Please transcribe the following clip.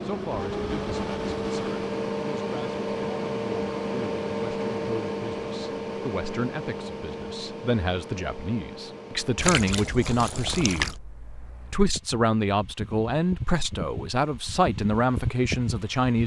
So far as the business man is concerned, those guys are the Western ethics of business, then has the Japanese. Makes the turning which we cannot perceive, twists around the obstacle, and presto, is out of sight in the ramifications of the Chinese